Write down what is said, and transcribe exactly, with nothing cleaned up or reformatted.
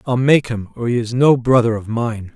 I'll make him, or he is no brother of mine.